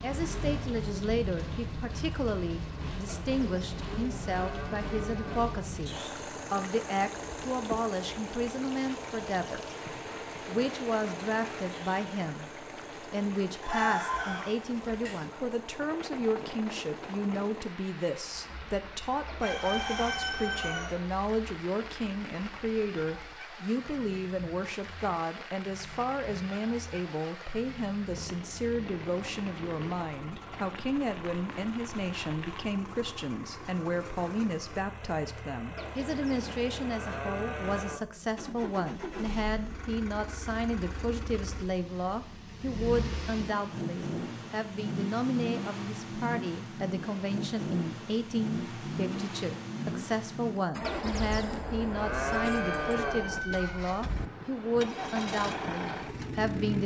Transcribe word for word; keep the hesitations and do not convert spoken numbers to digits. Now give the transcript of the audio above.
As a state legislator, he particularly distinguished himself by his advocacy of the act to abolish imprisonment for debtors, which was drafted by him, and which passed in eighteen thirty-one. For the terms of your kingship you know to be this, that taught by orthodox preaching the knowledge of your King and Creator, you believe and worship God, and as far as man is able, pay him the sincere devotion of your mind. How King Edwin and his nation became Christians, and where Paulinus baptized them. His administration as a whole was a successful one, and had he not signed the Fugitive Slave Law, he would undoubtedly have been the nominee of his party at the convention in eighteen fifty-two. Successful one, and had he not signed the Fugitive Slave Law, he would undoubtedly have been the